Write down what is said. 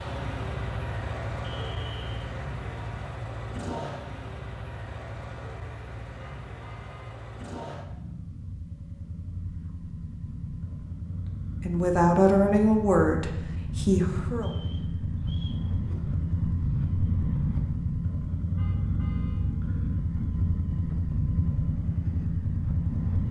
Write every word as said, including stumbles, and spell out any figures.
And without uttering a word, he hurled